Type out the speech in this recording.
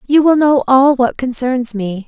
You will know all what concerns me.